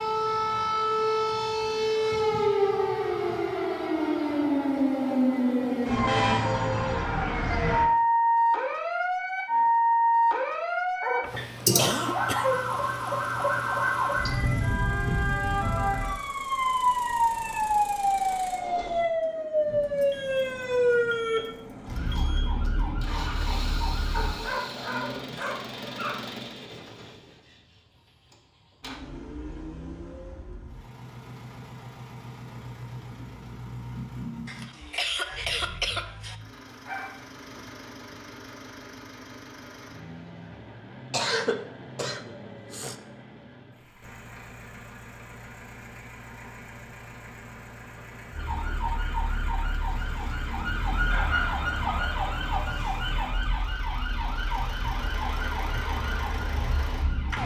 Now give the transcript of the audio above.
(no speech)